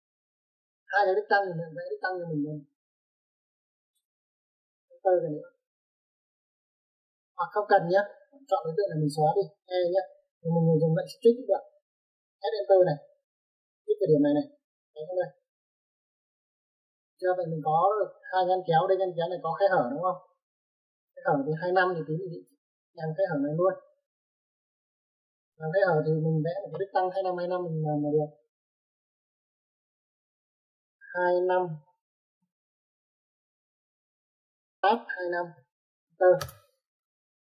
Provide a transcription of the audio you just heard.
hai cái tăng mình vẽ cái tăng cho mình lên từ cái nữa, hoặc không cần nhé, chọn đối tượng là mình xóa đi e nhé, mình dùng lệnh strict cũng được, S enter này, cái điểm này đấy không đây, giờ vậy mình có hai ngăn kéo, đây ngăn kéo này có khe hở đúng không, khe hở thì 25 thì tí mình dàn khe hở này luôn, dàn khe hở thì mình vẽ một cái đích tăng 25 mình làm là được, 25 tab 25 enter.